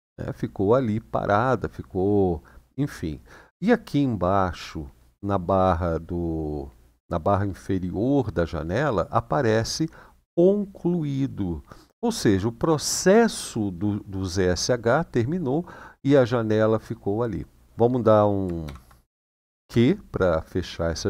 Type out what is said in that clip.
né? Ficou ali parada, enfim. E aqui embaixo, na barra inferior da janela, aparece concluído. Ou seja, o processo do ZSH terminou e a janela ficou ali. Vamos dar um Q para fechar essa